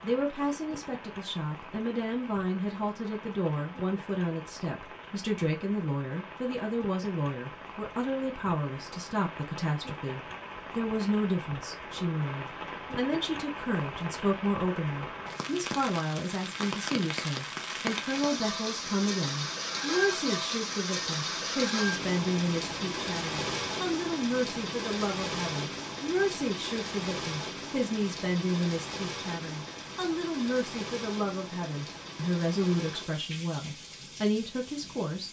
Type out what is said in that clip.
They were passing a spectacle shop, and Madame Vine had halted at the door, one foot on its step. Mr. Drake and the lawyer, for the other was a lawyer, were utterly powerless to stop the catastrophe. "There was no difference," she murmured. And then she took courage and spoke more openly. "Miss Carlyle is asking to see you, sir." And Colonel Beccles come again. "Mercy!" shrieked the victim, his knees bending and his teeth chattering. "A little mercy, for the love of heaven!" "Mercy!" shrieked the victim, his knees bending and his teeth chattering. "A little mercy, for the love of heaven!" Her resolute expression well. And he took his course,